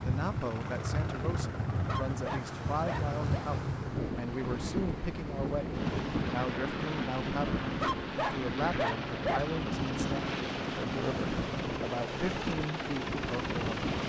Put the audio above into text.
The Napo at Santa Rosa runs at least 5 miles out, and we were soon picking our way, now drifting, now paddling, through a labyrinth of islands and snags, toward the river, about 15 feet above the water.